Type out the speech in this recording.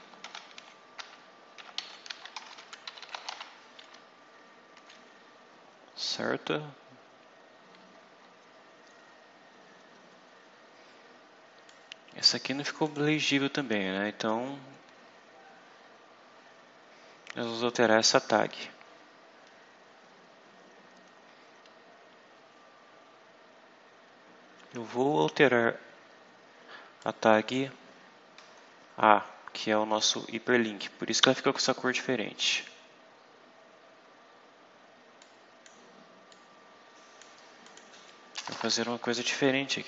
Certo? Essa aqui não ficou legível também, né? Então, nós vamos alterar essa tag. Eu vou alterar a tag A, que é o nosso hiperlink, por isso que ela fica com essa cor diferente. Vou fazer uma coisa diferente aqui.